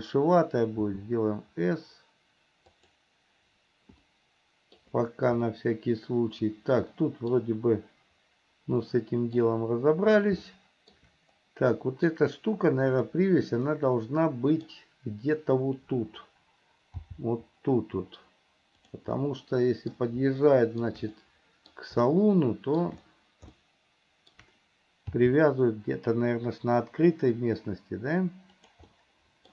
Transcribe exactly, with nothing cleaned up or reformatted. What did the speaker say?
Большеватая будет, сделаем S. Пока на всякий случай. Так, тут вроде бы, ну, с этим делом разобрались. Так, вот эта штука, наверное, привязь, она должна быть где-то вот тут. Вот тут вот. Потому что если подъезжает, значит, к салону, то привязывают где-то, наверное, на открытой местности, да?